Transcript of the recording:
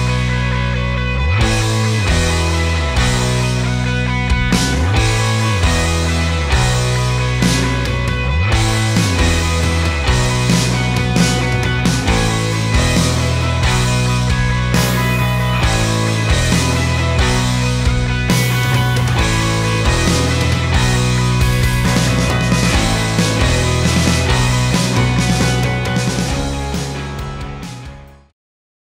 (no speech)